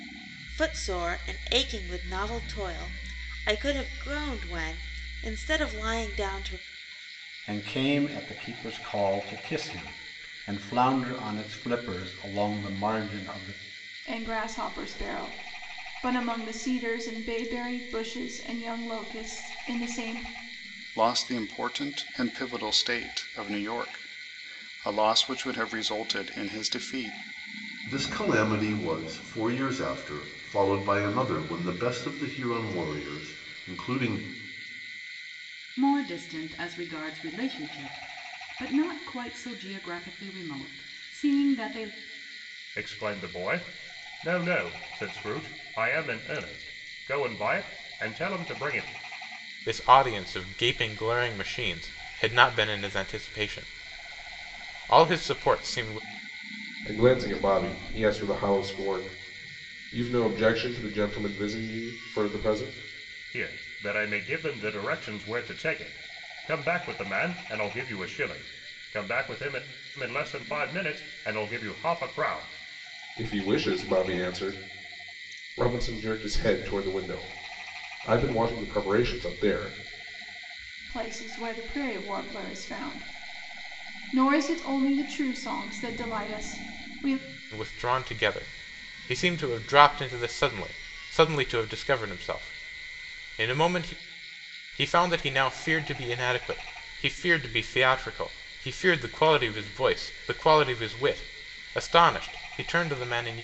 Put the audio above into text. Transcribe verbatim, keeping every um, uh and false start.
Footsore and aching with novel toil, I could have groaned when, instead of lying down to and came at the keeper's call to kiss him, and flounder on its flippers along the margin of the and grasshopper's barrel, but among the cedars and bayberry bushes and young locusts in the same lost the important and pivotal state of New York, a loss which would have resulted in his defeat. This calamity was, four years after, followed by another when the best of the Huron warriors, including more distant as regards relationship, but not quite so geographically remote, seeing that they exclaimed the boy. No, no, said Scrooge, I am in earnest. Go and buy it, and tell him to bring it. This audience of gaping, glaring machines had not been in his anticipation. All his support seemed... And glancing at Bobby, he asked with a hollow scorn, You've no objection to the gentleman visiting you for the present? Here, that I may give them the directions where to take it. Come back with the man, and I'll give you a shilling. Come back with him in, in less than five minutes, and I'll give you half a crown. If he wishes, Bobby answered. Robinson jerked his head toward the window. I've been watching the preparations up there. Places where the prairie warbler is found. Nor is it only the true songs that delight us. We withdrawn together. He seemed to have dropped into this suddenly, suddenly to have discovered himself. In a moment he, he found that he now feared to be inadequate. He feared to be theatrical. He feared the quality of his voice, the quality of his wit. Astonished, he turned to the man in